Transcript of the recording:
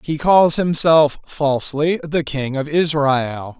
He calls himself falsely the King of Israel.